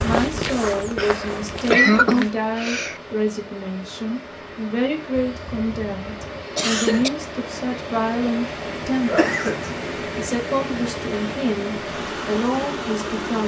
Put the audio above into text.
My soul was in a state of dire resignation, very great contempt, in the midst of such violent tempests. The sepulchre was to him alone his